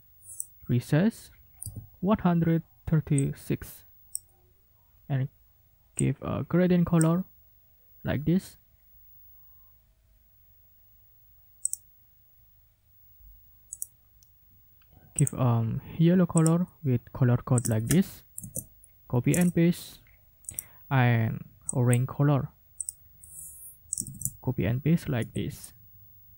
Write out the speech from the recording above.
recess 136 and give a gradient color like this. Give yellow color with color code like this. Copy and paste. And orange color. Copy and paste like this.